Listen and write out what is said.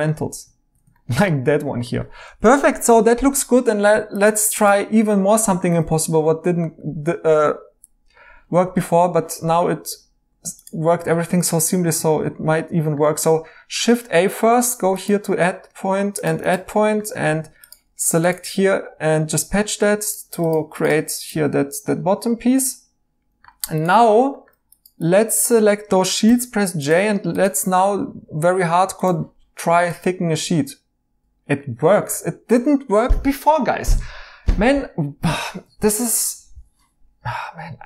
fundamentals. Like that one here. Perfect, so that looks good, and let's try even more something impossible what didn't work before, but now it worked everything so seamless, so it might even work. So Shift A first, go here to add point, and select here and just patch that to create here that bottom piece. And now let's select those sheets, press J, and let's now very hardcore try thicken a sheet. It works. It didn't work before, guys. Man, this is... man.